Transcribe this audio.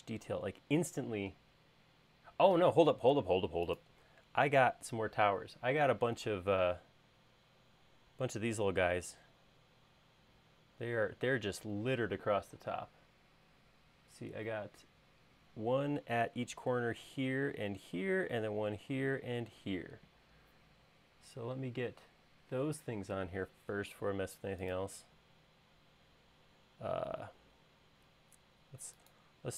detail, like instantly. Oh no, hold up. I got some more towers. I got a bunch of these little guys. They're just littered across the top. See, I got one at each corner here, and then one here and here. So let me get those things on here first before I mess with anything else. Let's